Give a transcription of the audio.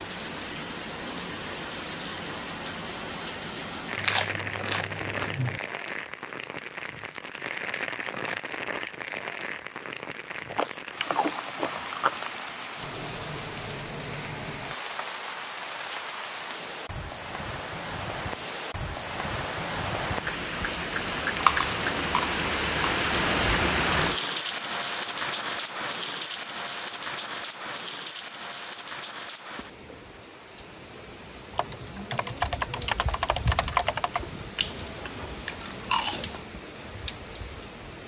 (no speech)